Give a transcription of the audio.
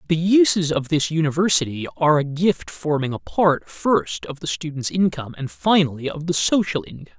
The uses of this university are a gift forming a part, first, of the student's income and finally of the social income.